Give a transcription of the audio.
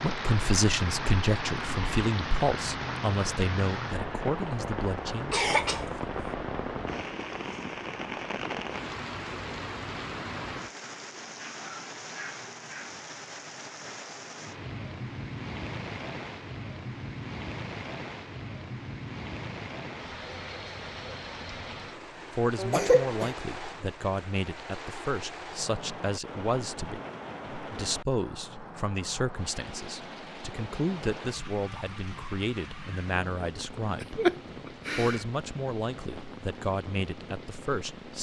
What can physicians conjecture from feeling the pulse unless they know that according as the blood changes? For it is much more likely that God made it at the first such as it was to be, disposed from these circumstances to conclude that this world had been created in the manner I described. For it is much more likely that God made it at the first